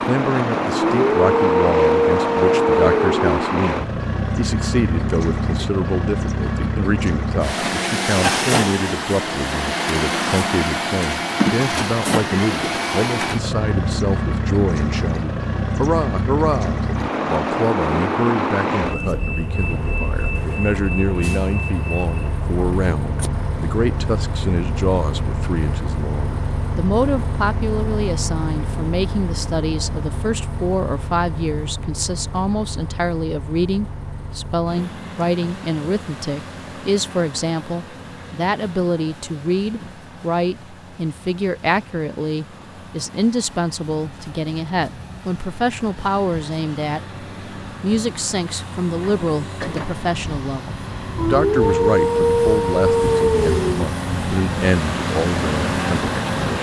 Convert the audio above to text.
Clambering up the steep rocky wall against which the doctor's house leaned, he succeeded, though with considerable difficulty, in reaching the top, which he found terminated abruptly in a sort of truncated plane. He danced about like an idiot, almost beside himself with joy, and shouted, "Hurrah! Hurrah!" while Clawbonny hurried back into the hut and rekindled the fire. It measured nearly 9 feet long and 4 round. The great tusks in his jaws were 3 inches long. The motive popularly assigned for making the studies of the first 4 or 5 years consists almost entirely of reading, spelling, writing, and arithmetic is, for example, that ability to read, write, and figure accurately is indispensable to getting ahead. When professional power is aimed at, music sinks from the liberal to the professional level. The doctor was right, for the cold lasted till the end of the month, to the end of all the